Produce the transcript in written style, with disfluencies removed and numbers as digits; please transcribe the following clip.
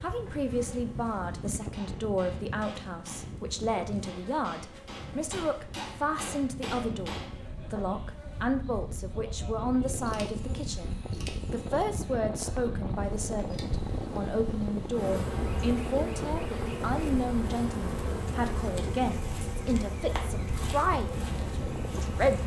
Having previously barred the second door of the outhouse, which led into the yard, Mr. Rook fastened the other door, the lock and bolts of which were on the side of the kitchen. The first words spoken by the servant on opening the door informed her that the unknown gentleman had called again, into fits of crying. "Dreadful